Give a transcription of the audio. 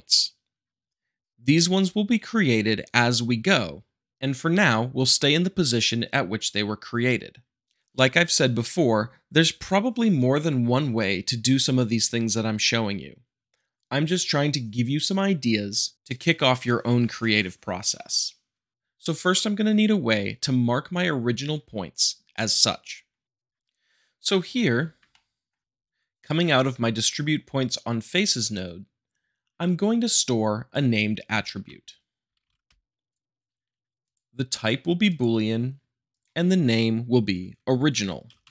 objects. These ones will be created as we go, and for now, will stay in the position at which they were created. Like I've said before, there's probably more than one way to do some of these things that I'm showing you. I'm just trying to give you some ideas to kick off your own creative process. So first I'm going to need a way to mark my original points as such. So here, coming out of my Distribute Points on Faces node, I'm going to store a named attribute. The type will be Boolean, and the name will be original.